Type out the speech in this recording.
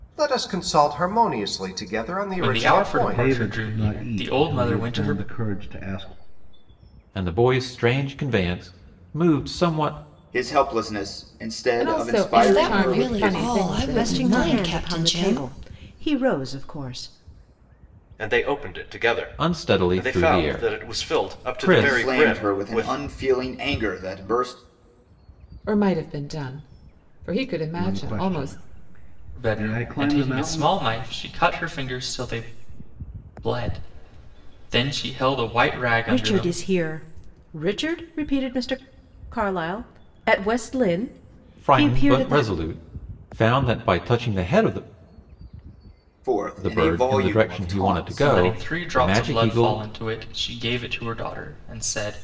Let us consult harmoniously together on the original point. The old mother went to her courage to ask, and the boy's strange conveyance moved somewhat. His helplessness, instead of inspiring her, really resting my hand upon the table. He rose, of course. And they opened it together, unsteadily through the air. That it was filled up to the very brim her with an unfeeling anger that burst. Or might have been done, for he could imagine almost. And taking a small knife, she cut her fingers till they bled. Then she held a white rag under them. Richard is here. Richard? Repeated Mr. Carlyle. At West Lynne? Frightened but resolute, found that by touching the head of the bird in the direction he wanted to go, the magic eagle fall into it. She gave it to her daughter and said,